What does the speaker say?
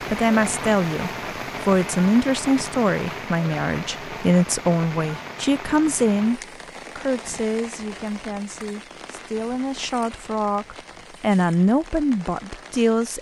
But I must tell you, for it's an interesting story, my marriage, in its own way. She comes in, curtsies, you can fancy, still in a short frock, and an open bud, steals